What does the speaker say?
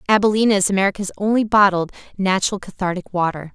Abilene is America's only bottled natural cathartic water.